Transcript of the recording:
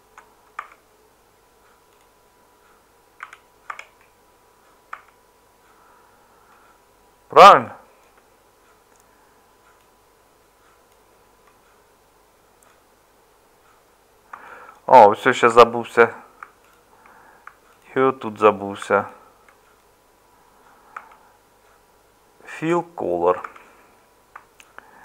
Pronto. О, все, ще забувся. І отут забувся. Fill color.